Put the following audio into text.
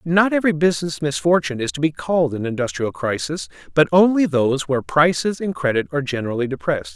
Not every business misfortune is to be called an industrial crisis, but only those where prices and credit are generally depressed.